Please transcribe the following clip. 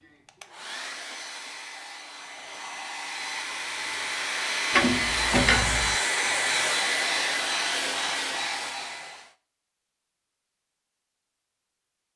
(no speech)